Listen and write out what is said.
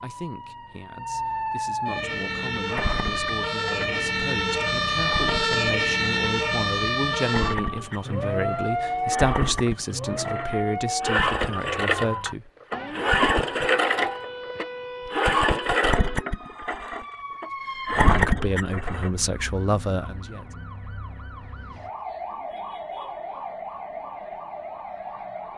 I think, he adds, this is much more common than is ordinarily supposed, and a careful examination or inquiry will generally, if not invariably, establish the existence of a periodicity of the character referred to. A man could be an open homosexual lover, and yet...